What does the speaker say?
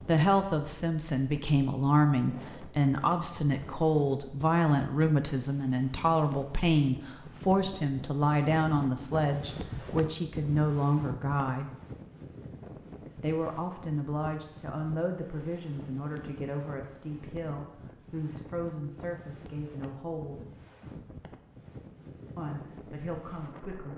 The health of Simpson became alarming. An obstinate cold, violent rheumatism, and intolerable pain forced him to lie down on the sledge, which he could no longer guide. They were often obliged to unload the provisions in order to get over a steep hill whose frozen surface gave no hold. But he'll come quickly.